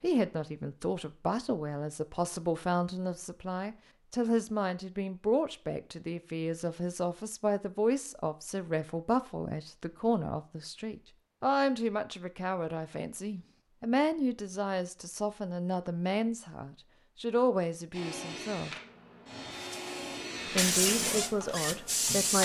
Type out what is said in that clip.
He had not even thought of Butterwell as a possible fountain of supply, till his mind had been brought back to the affairs of his office by the voice of Sir Raffle Buffle at the corner of the street. "I'm too much of a coward, I fancy." A man who desires to soften another man's heart should always abuse himself. Indeed, it was odd that my